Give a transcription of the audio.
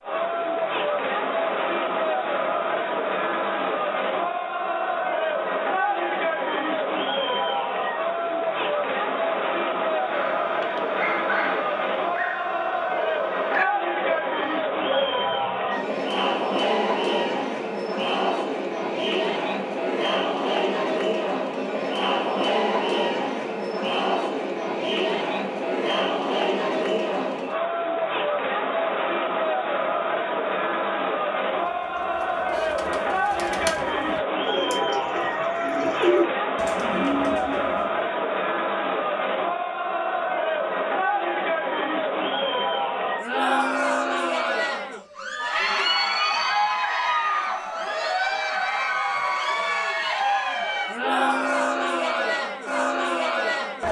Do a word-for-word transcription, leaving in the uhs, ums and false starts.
(no speech)